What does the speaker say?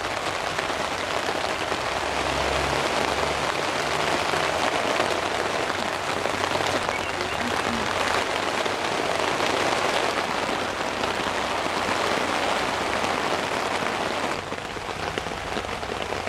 (no speech)